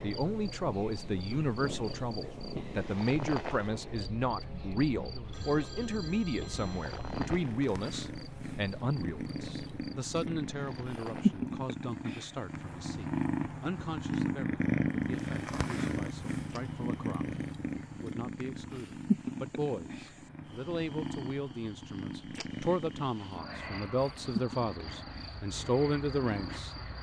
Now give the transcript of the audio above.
The only trouble is the universal trouble, that the major premise is not real, or is intermediate somewhere between realness and unrealness. The sudden and terrible interruption caused Duncan to start from his seat, unconscious of everything but the effect produced by so frightful a crime. Would not be excluded, but boys, little able to wield the instruments, tore the tomahawks from the belts of their fathers and stole into the ranks